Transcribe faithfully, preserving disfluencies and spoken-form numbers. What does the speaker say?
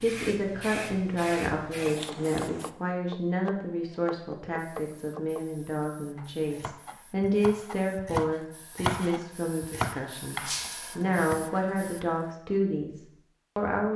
This is a cut-and-dried operation that requires none of the resourceful tactics of man and dog in the chase, and is, therefore, dismissed from the discussion. Now, what are the dog's duties? For our